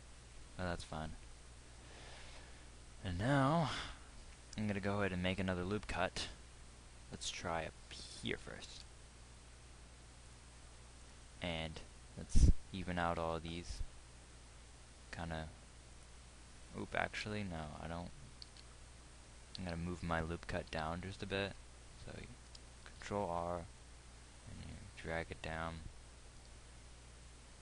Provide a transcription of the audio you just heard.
Oh, that's fine. And now I'm going to go ahead and make another loop cut. Let's try up here first. And let's even out all these. Kinda... Oop, actually, no, I don't. I'm going to move my loop cut down just a bit. So you Control R and you drag it down.